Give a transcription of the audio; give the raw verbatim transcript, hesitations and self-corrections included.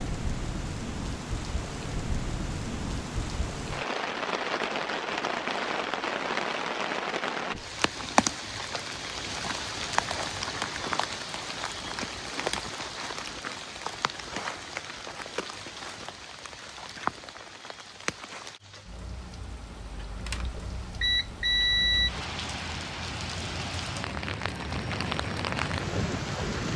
(no speech)